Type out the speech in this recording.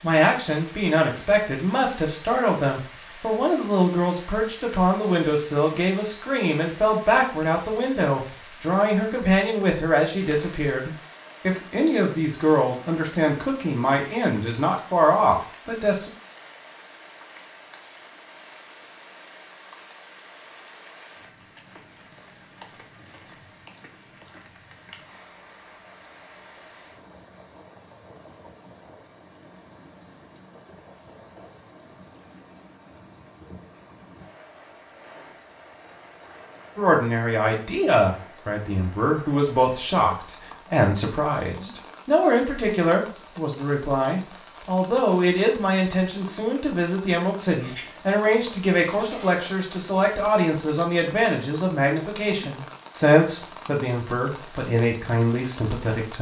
My action, being unexpected, must have startled them, for one of the little girls perched upon the windowsill gave a scream and fell backward out the window, drawing her companion with her as she disappeared. If any of these girls understand cooking, my end is not far off. But extraordinary idea, cried the Emperor, who was both shocked and surprised. Nowhere in particular, was the reply, although it is my intention soon to visit the Emerald City and arrange to give a course of lectures to select audiences on the advantages of magnification. Since, said the Emperor, but in a kindly, sympathetic tone,